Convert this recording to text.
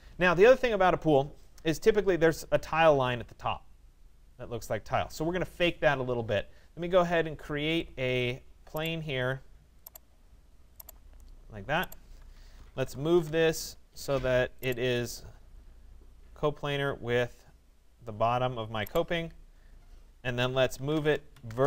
Now, the other thing about a pool is typically there's a tile line at the top that looks like tile. So we're going to fake that a little bit. Let me go ahead and create a plane here like that. Let's move this so that it is coplanar with the bottom of my coping. And then let's move it vertically.